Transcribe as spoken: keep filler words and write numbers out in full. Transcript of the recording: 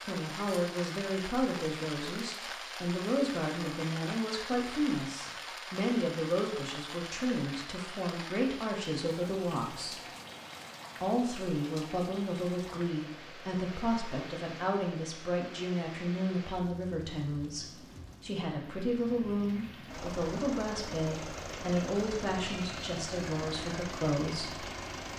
Colonel Howard was very proud of his roses, and the rose garden of the manor was quite famous. Many of the rose bushes were trimmed to form great arches over the walks. All three were bubbling over with glee at the prospect of an outing this bright June afternoon upon the river Thames. She had a pretty little room with a little brass bed and an old-fashioned chest of drawers for her clothes.